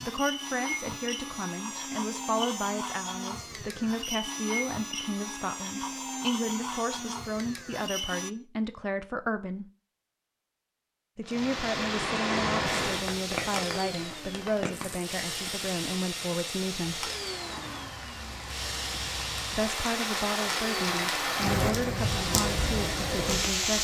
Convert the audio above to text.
The court of France adhered to Clement, and was followed by its allies, the King of Castile and the King of Scotland. England, of course, was thrown into the other party, and declared for Urban. The junior partner was sitting in an office table near the fire writing, but he rose as the banker entered the room and went forward to meet him. Best part of a bottle of Burgundy, and he ordered a cup of strong tea to take into his